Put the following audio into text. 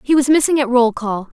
He was missing at roll call.